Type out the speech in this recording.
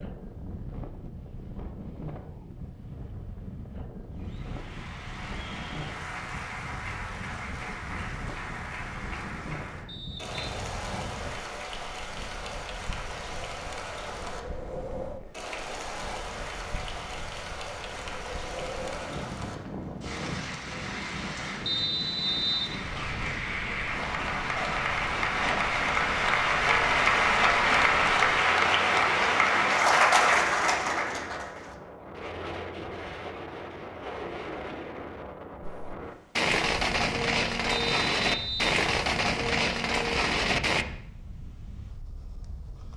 (no speech)